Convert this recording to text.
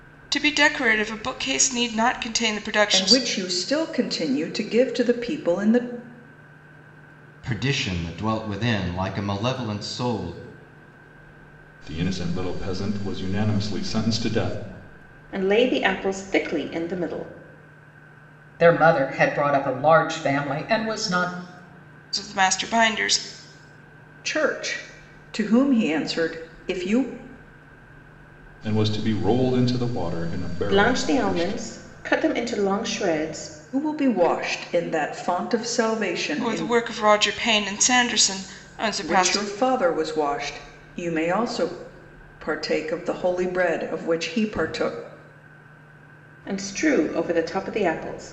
To be decorative, a bookcase need not contain the productions... and which you still continue to give to the people in the... perdition that dwelt within, like a malevolent soul. The innocent little peasant was unanimously sentenced to death. And laid the apples thickly in the middle. Their mother had brought up a large family and was not... of the master binders. Church, to whom he answered, if you... and was to be rolled into the water in a barrel. Blanch the almonds, cut them into long shreds. Who will be washed in that font of salvation? Or the work of Roger Payne and Sanderson, unsurpassed. Which your father was washed. You may also partake of the holy bread of which he partook. And strew over the top of the apples.